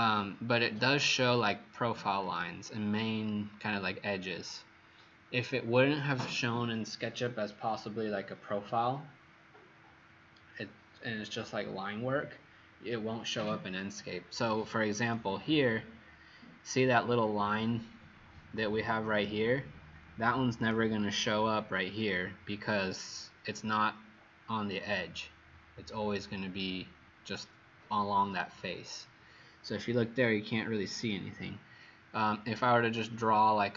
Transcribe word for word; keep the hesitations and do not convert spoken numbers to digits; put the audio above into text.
um, but it does show like profile lines and main kind of like edges. If it wouldn't have shown in SketchUp as possibly like a profile, it, and it's just like line work, it won't show up in Enscape. So for example here, see that little line that we have right here? That one's never going to show up right here because it's not on the edge. It's always going to be just along that face. So if you look there, you can't really see anything. Um, if I were to just draw like